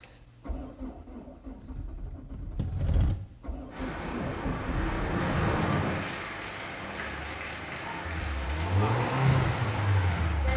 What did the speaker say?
(no speech)